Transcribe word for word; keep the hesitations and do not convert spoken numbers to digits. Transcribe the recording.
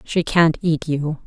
She can't eat you.